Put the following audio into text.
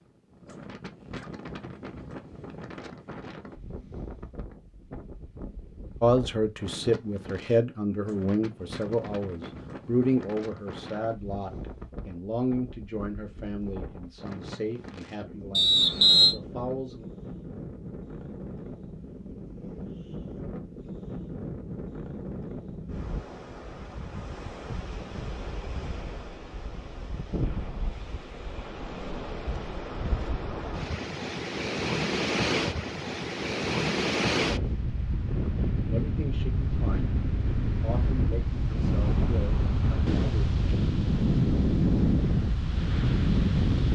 Caused her to sit with her head under her wing for several hours, brooding over her sad lot and longing to join her family in some safe and happy land. The fowls